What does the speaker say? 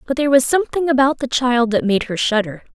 but there was something about the child that made her shudder.